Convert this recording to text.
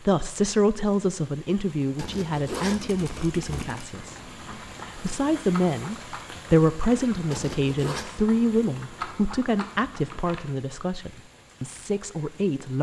Thus, Cicero tells us of an interview which he had at Antium with Brutus and Cassius. Besides the men, there were present on this occasion 3 women who took an active part in the discussion, and 6 or 8